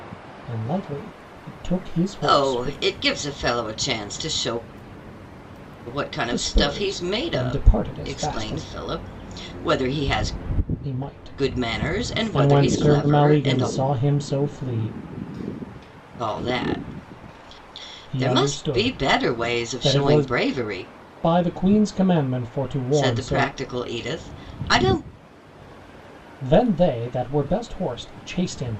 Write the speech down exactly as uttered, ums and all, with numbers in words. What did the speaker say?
Unlikely. It took his horse. Oh, it gives a fellow a chance to show what kind of stuff he's made of, explained Philip. Whether he has he might. good manners, and whether and he's Sir clever, Maleagans and saw him so flee. All that. He there must be better ways of showing bravery. By the Queen's commandment for to warn, said the so practical Edith. I don't... Then they that were best horsed chased him,